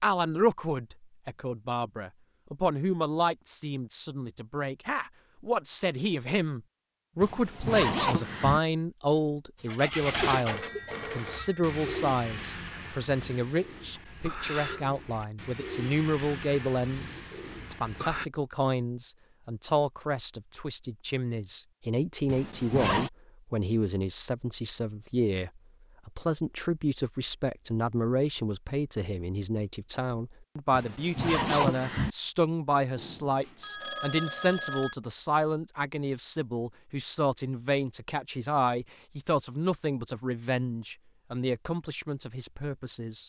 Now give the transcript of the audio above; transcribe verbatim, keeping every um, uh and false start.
Alan Rookwood, echoed Barbara, upon whom a light seemed suddenly to break. Ha! What said he of him? Rookwood Place was a fine, old, irregular pile of considerable size, presenting a rich, picturesque outline with its innumerable gable ends, its fantastical coigns, and tall crest of twisted chimneys. In eighteen eighty-one, when he was in his seventy-seventh year, a pleasant tribute of respect and admiration was paid to him in his native town. By the beauty of Eleanor, stung by her slights, and insensible to the silent agony of Sybil, who sought in vain to catch his eye, he thought of nothing but of revenge, and the accomplishment of his purposes.